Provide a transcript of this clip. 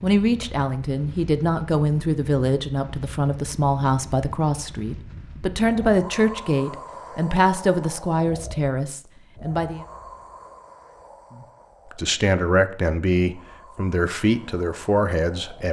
When he reached Allington, he did not go in through the village and up to the front of the small house by the cross street, but turned by the church gate and passed over the squire's terrace and by the... To stand erect and be from their feet to their foreheads